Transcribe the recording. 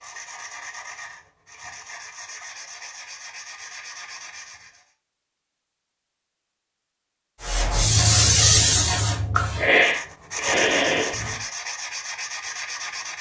(no speech)